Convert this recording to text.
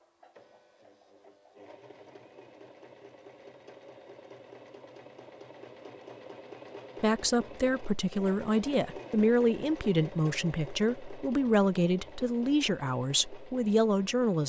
backs up their particular idea. The merely impudent motion picture will be relegated to the leisure hours with yellow journalism.